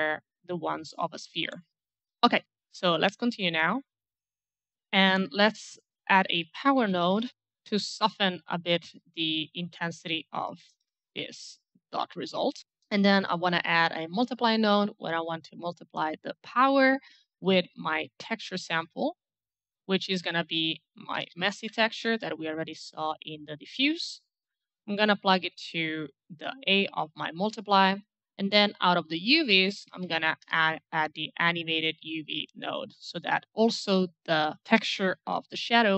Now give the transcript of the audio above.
the ones of a sphere. Okay, so let's continue now. And let's add a power node to soften a bit the intensity of this dot result. And then I want to add a multiply node when I want to multiply the power with my texture sample, which is going to be my messy texture that we already saw in the diffuse. I'm going to plug it to the A of my multiply. And then out of the UVs, I'm going to add the animated UV node so that also the texture of the shadow